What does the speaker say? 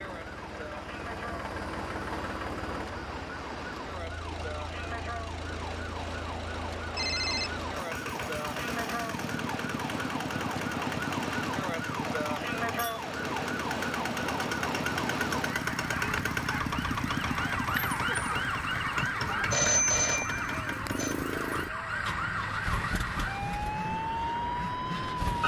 (no speech)